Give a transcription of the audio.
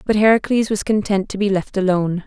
But Heracles was content to be left alone.